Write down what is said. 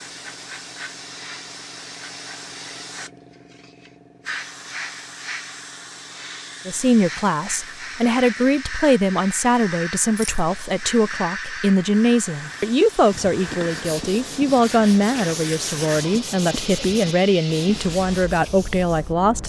The senior class, and had agreed to play them on Saturday, December 12th at 2 o'clock in the gymnasium. You folks are equally guilty. You've all gone mad over your sorority and left Hippie and Reddy and me to wander about Oakdale like lost